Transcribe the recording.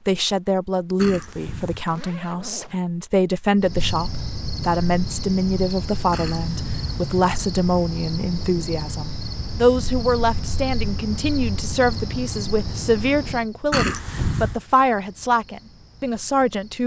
They shed their blood lyrically for the counting house, and they defended the shop, that immense diminutive of the fatherland, with Lacedaemonian enthusiasm. Those who were left standing continued to serve the pieces with severe tranquillity, but the fire had slackened. A sergeant, who